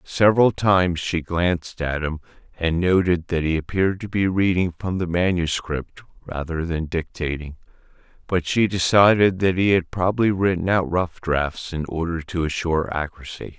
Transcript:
Several times she glanced at him and noted that he appeared to be reading from the manuscript rather than dictating, but she decided that he had probably written out rough drafts in order to assure accuracy.